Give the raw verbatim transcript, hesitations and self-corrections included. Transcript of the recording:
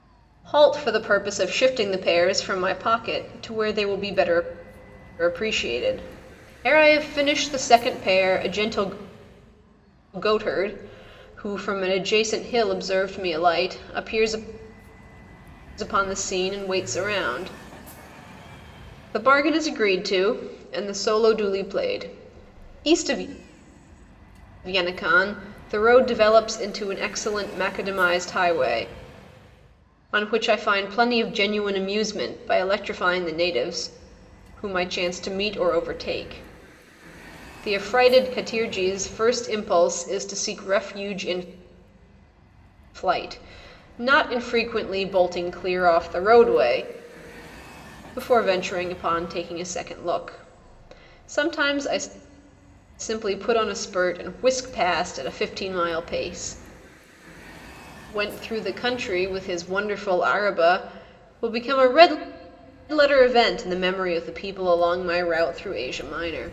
Halt for the purpose of shifting the pears from my pocket to where they will be better appreciated. Ere I have finished the second pear, a gentle goatherd, who from an adjacent hill observed me alight, appears upon the scene and waits around. The bargain is agreed to, and the solo duly played. East of Yennekan, the road develops into an excellent macadamized highway, on which I find plenty of genuine amusement by electrifying the natives, whom I chance to meet or overtake. The affrighted Katirji's first impulse is to seek refuge in flight, not infrequently bolting clear off the roadway, before venturing upon taking a second look. Sometimes I simply put on a spurt and whisk past at a fifteen-mile pace. Went through the country with his wonderful araba will become a red-letter event in the memory of the people along my route through Asia Minor.